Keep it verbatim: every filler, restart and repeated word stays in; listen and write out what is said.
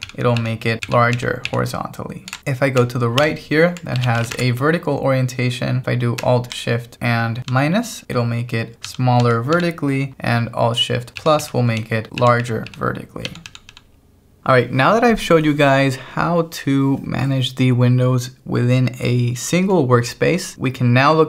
it'll make it larger horizontally. If I go to the right here, that has a vertical orientation. If I do Alt Shift and minus, it'll make it smaller vertically, and Alt Shift plus will make it larger vertically. All right, now that I've showed you guys how to manage the windows within a single workspace, we can now look